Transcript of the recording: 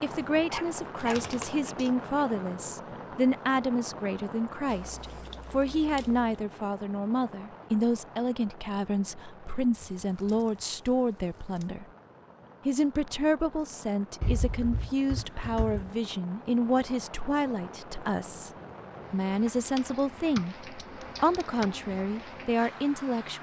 If the greatness of Christ is his being fatherless, then Adam is greater than Christ, for he had neither father nor mother. In those elegant caverns princes and lords stored their plunder. His imperturbable scent is a confused power of vision in what is twilight to us. Man is a sensible thing. On the contrary, they are intellectual